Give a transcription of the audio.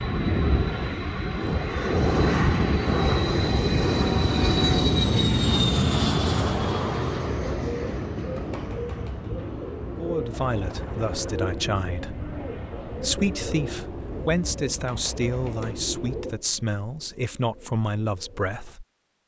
Poor violet, thus did I chide. Sweet thief, whence didst thou steal thy sweet that smells, if not from my love's breath?